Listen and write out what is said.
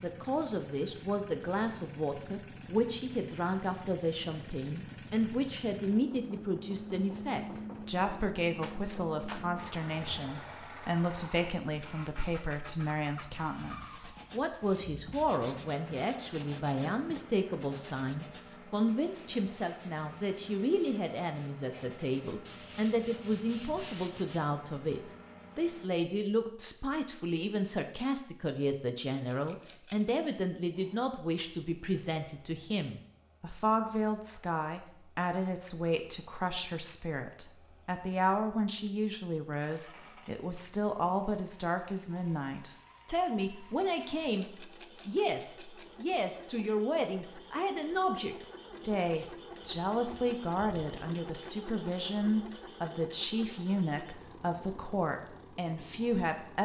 The cause of this was the glass of vodka which he had drunk after the champagne, and which had immediately produced an effect. Jasper gave a whistle of consternation and looked vacantly from the paper to Marian's countenance. What was his horror when he actually, by unmistakable signs, convinced himself now that he really had enemies at the table, and that it was impossible to doubt of it. This lady looked spitefully, even sarcastically at the general, and evidently did not wish to be presented to him. A fog-veiled sky added its weight to crush her spirit. At the hour when she usually rose, it was still all but as dark as midnight. Tell me, when I came, yes, to your wedding, I had an object. Day, jealously guarded under the supervision of the chief eunuch of the court, and few have